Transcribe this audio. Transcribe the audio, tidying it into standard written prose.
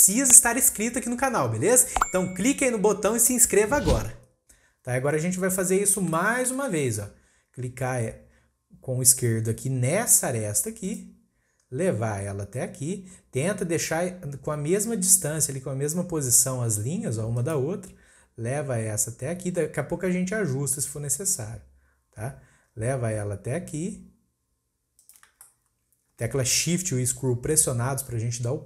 precisa estar inscrito aqui no canal, beleza? Então clique aí no botão e se inscreva agora. Tá, agora a gente vai fazer isso mais uma vez, ó. Clicar com o esquerdo aqui nessa aresta aqui, levar ela até aqui, tenta deixar com a mesma distância, ali, com a mesma posição as linhas, ó, uma da outra, leva essa até aqui, daqui a pouco a gente ajusta se for necessário, tá? Leva ela até aqui, tecla Shift e o Screw pressionados para a gente dar o